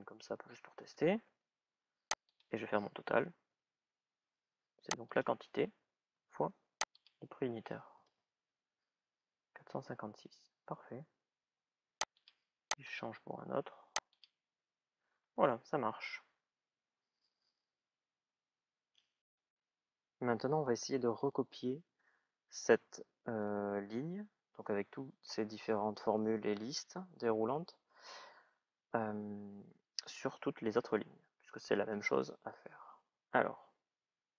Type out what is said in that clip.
comme ça juste pour tester. Et je vais faire mon total. C'est donc la quantité fois le prix unitaire. 456. Parfait. Je change pour un autre. Voilà, ça marche. Maintenant, on va essayer de recopier cette ligne, donc avec toutes ces différentes formules et listes déroulantes, sur toutes les autres lignes, puisque c'est la même chose à faire. Alors,